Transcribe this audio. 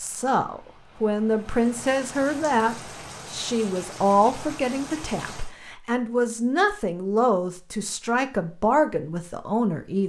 So, when the princess heard that, she was all for getting the tap, and was nothing loath to strike a bargain with the owner either.